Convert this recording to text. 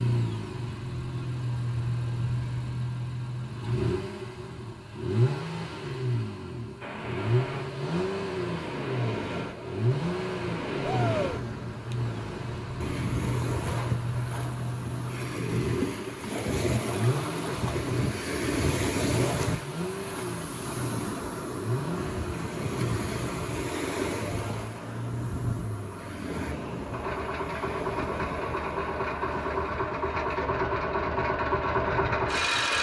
(no speech)